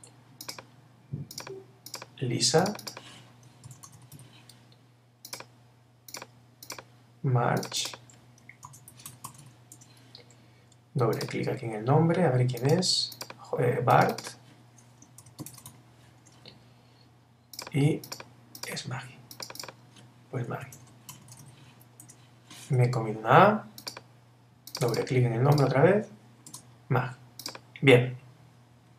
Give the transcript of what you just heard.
Lisa, March. Doble clic aquí en el nombre, a ver quién es. Bart. Y es Maggie. Pues Maggie. Me he comido una A. Doble clic en el nombre otra vez. Maggie. Bien.